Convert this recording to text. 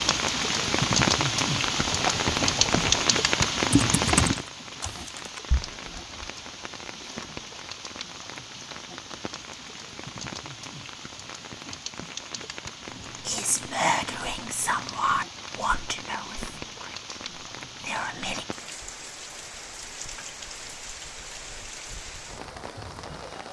Is murdering someone want to know a secret? There are many.